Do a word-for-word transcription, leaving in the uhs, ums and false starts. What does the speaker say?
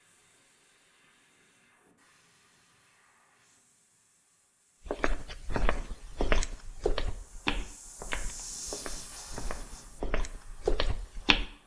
(no speech)